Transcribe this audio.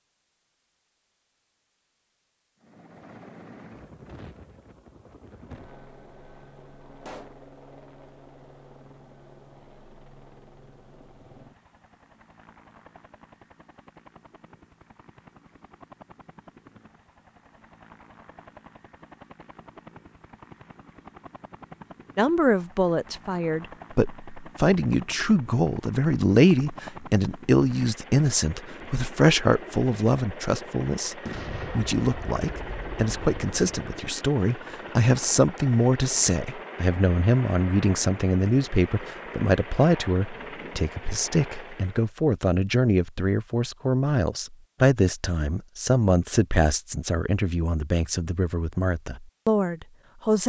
Number of bullets fired. But finding you true gold, a very lady, and an ill-used innocent, with a fresh heart full of love and trustfulness, which you look like, and is quite consistent with your story, I have something more to say. I have known him, on reading something in the newspaper that might apply to her, take up his stick and go forth on a journey of 3 or 4 score miles. By this time, some months had passed since our interview on the banks of the river with Martha. Lord, Hosea